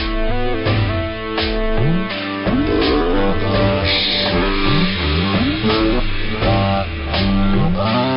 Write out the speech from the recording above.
(no speech)